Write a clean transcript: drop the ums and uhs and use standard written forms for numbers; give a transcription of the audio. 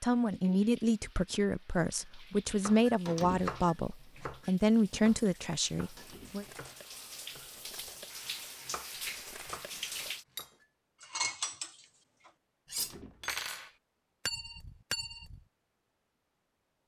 Tom went immediately to procure a purse, which was made of a water bubble, and then returned to the treasury.